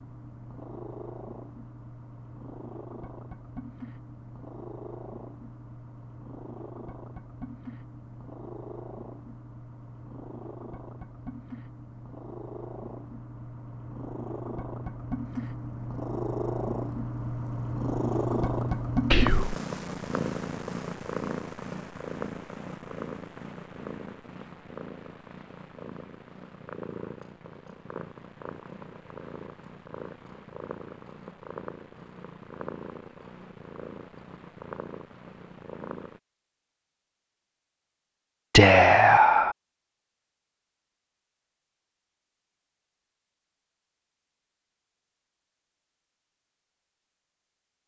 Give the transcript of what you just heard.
Dare.